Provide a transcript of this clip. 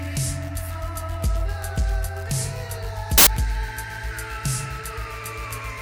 (no speech)